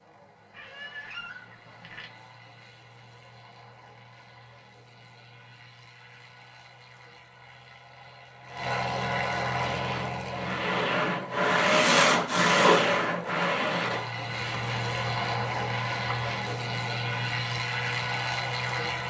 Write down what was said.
(no speech)